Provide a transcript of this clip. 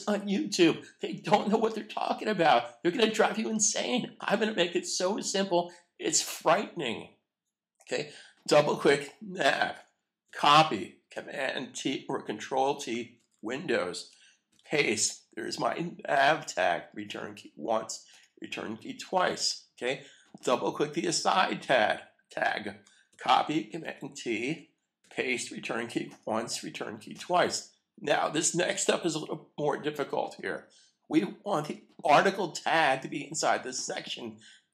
on YouTube. They don't know what they're talking about. They're going to drive you insane. I'm going to make it so simple. It's frightening. Okay, double-click nav, copy, Command-T or Control-T, Windows, paste. There's my nav tag, return key once, return key twice. Okay, double-click the aside tag, copy, Command-T, paste, return key once, return key twice. Now, this next step is a little more difficult here. We want the article tag to be inside this section.